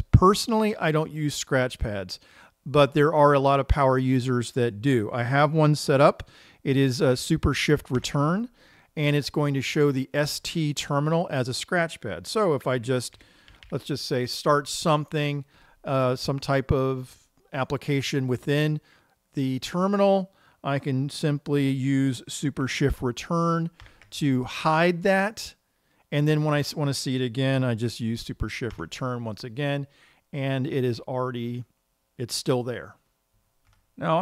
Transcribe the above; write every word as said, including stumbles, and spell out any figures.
Personally, I don't use scratch pads, but there are a lot of power users that do. I have one set up. It is a Super Shift Return, and it's going to show the S T terminal as a scratch pad. So if I just, let's just say, start something, uh, some type of application within the terminal, I can simply use Super Shift Return to hide that. And then when I want to see it again, I just use Super Shift Return once again, and it is already, it's still there. Now,